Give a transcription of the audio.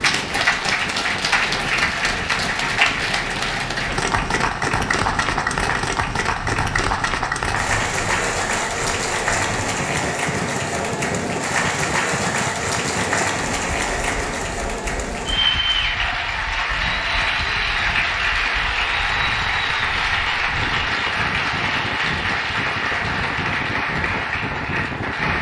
(no speech)